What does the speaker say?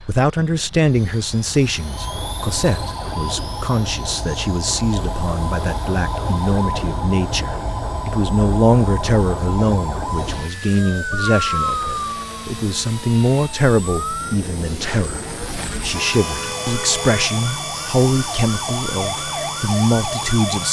Without understanding her sensations, Cosette was conscious that she was seized upon by that black enormity of nature. It was no longer terror alone which was gaining possession of her. It was something more terrible even than terror. She shivered. The expression, wholly chemical, of the multitudes of